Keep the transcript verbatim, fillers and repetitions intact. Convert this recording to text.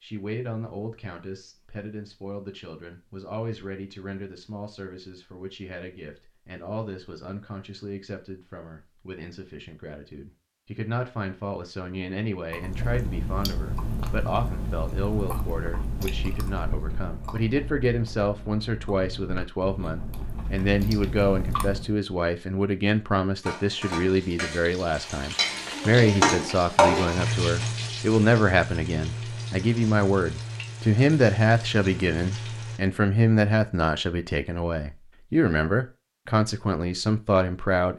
She waited on the old countess, petted and spoiled the children, was always ready to render the small services for which she had a gift, and all this was unconsciously accepted from her with insufficient gratitude. She could not find fault with Sonia in any way, and tried to be fond of her, but often felt ill will toward her, which she could not overcome. But he did forget himself once or twice within a twelvemonth, and then he would go and confess to his wife, and would again promise that this should really be the very last time. "Mary," he said softly, going up to her, "it will never happen again. I give you my word. To him that hath shall be given, and from him that hath not shall be taken away." You remember. Consequently, some thought him proud